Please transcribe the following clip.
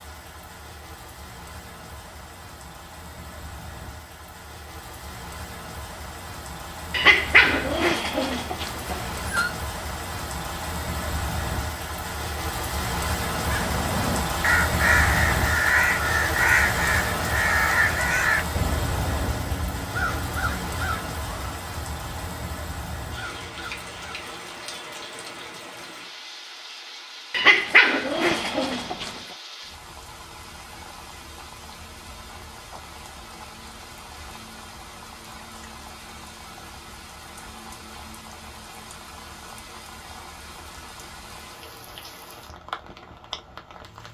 (no speech)